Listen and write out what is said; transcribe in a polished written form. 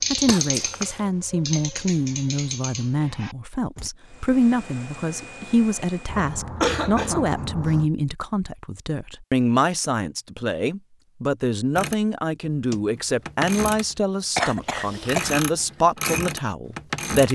At any rate, his hands seemed more clean than those of either Manton or Phelps, proving nothing because he was at a task not so apt to bring him into contact with dirt. Bring my science to play, but there's nothing I can do except analyze Stella's stomach contents and the spots on the towel. That